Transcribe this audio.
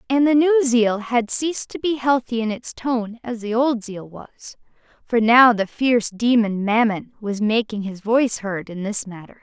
And the new zeal had ceased to be healthy in its tone as the old zeal was, for now the fierce demon Mammon was making his voice heard in this matter.